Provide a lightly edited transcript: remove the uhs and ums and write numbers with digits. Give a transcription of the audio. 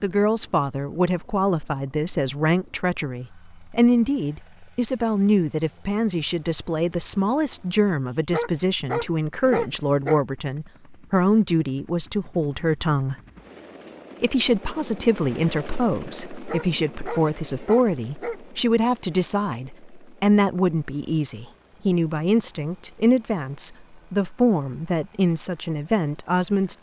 The girl's father would have qualified this as rank treachery, and indeed, Isabel knew that if Pansy should display the smallest germ of a disposition to encourage Lord Warburton, her own duty was to hold her tongue. If he should positively interpose, if he should put forth his authority, she would have to decide, and that wouldn't be easy. He knew by instinct, in advance, the form that in such an event Osmond's